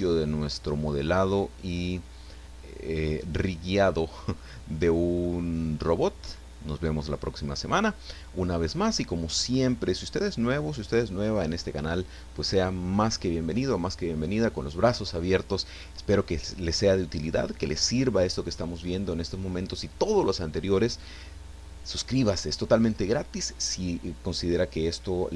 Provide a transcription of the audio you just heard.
de nuestro modelado y rigueado de un robot. Nos vemos la próxima semana una vez más, y como siempre, si usted es nuevo, si usted es nueva en este canal, pues sea más que bienvenido, más que bienvenida, con los brazos abiertos. Espero que les sea de utilidad, que les sirva esto que estamos viendo en estos momentos y todos los anteriores. Suscríbase, es totalmente gratis si considera que esto